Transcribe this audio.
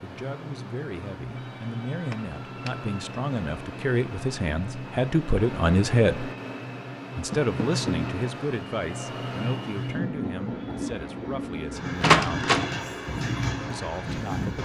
The jug was very heavy, and the marionette, not being strong enough to carry it with his hands, had to put it on his head. Instead of listening to his good advice, Pinocchio turned to him and said as roughly as he knew how, resolved to knock at the